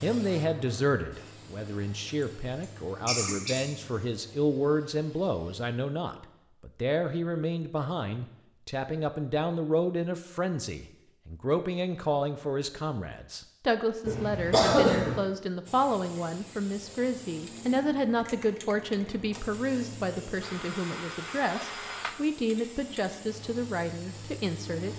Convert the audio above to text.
Him they had deserted, whether in sheer panic or out of revenge for his ill words and blows, I know not, but there he remained behind, tapping up and down the road in a frenzy, and groping and calling for his comrades. Douglas's letter had been enclosed in the following one from Miss Grisby, and as it had not the good fortune to be perused by the person to whom it was addressed, we deem it but justice to the writer to insert it